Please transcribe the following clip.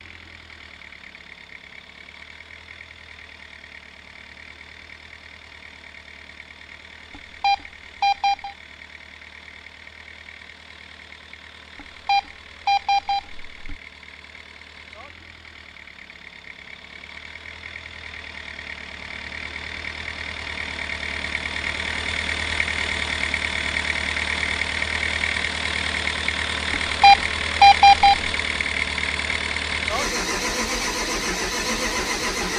(no speech)